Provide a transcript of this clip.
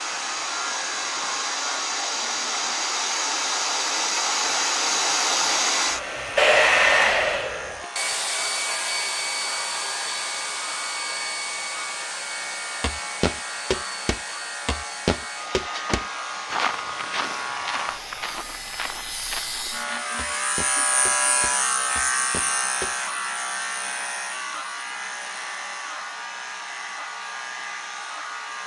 (no speech)